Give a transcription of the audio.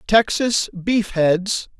Texas beef heads,